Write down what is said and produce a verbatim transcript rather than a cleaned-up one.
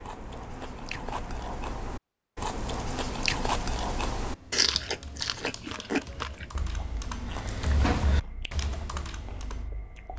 (no speech)